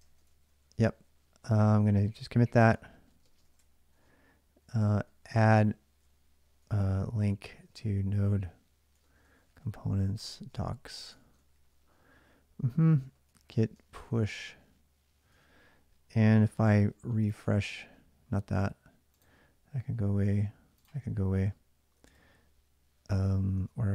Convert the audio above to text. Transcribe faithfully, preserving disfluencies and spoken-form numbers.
Yep. Uh, I'm going to just commit that. Uh, add uh, link to node components docs. Mm-hmm. Git push. And if I refresh, not that, I can go away. I can go away. Um, or